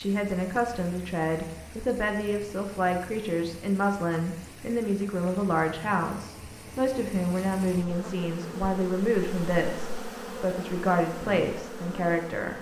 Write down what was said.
She had been accustomed to tread with a bevy of sylph-like creatures in muslin in the music room of a large house, most of whom were now moving in scenes widely removed from this, both as regarded place and character.